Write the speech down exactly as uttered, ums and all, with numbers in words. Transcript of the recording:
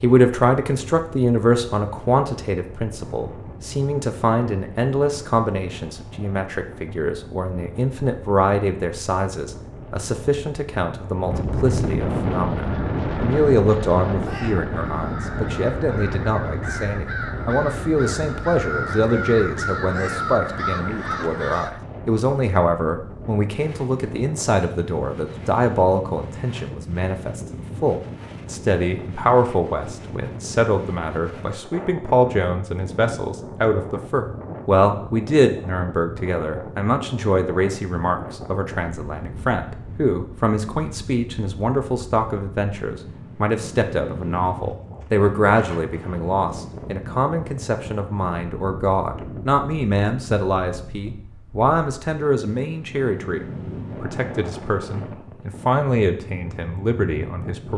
He would have tried to construct the universe on a quantitative principle, seeming to find in endless combinations of geometric figures or in the infinite variety of their sizes a sufficient account of the multiplicity of phenomena. Amelia looked on with fear in her eyes, but she evidently did not like to say anything. I want to feel the same pleasure as the other jays have when those spikes begin to move toward their eye. It was only, however, when we came to look at the inside of the door that the diabolical intention was manifest to the full. A steady and powerful west wind settled the matter by sweeping Paul Jones and his vessels out of the Firth. Well, we did Nuremberg together, and much enjoyed the racy remarks of our transatlantic friend, who, from his quaint speech and his wonderful stock of adventures, might have stepped out of a novel. They were gradually becoming lost in a common conception of mind or God. "Not me, ma'am," said Elias P. "Why, I'm as tender as a Maine cherry tree," protected his person, and finally obtained him liberty on his parole.